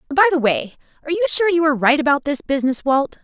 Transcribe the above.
By the way, are you sure you were right about this business, Walt?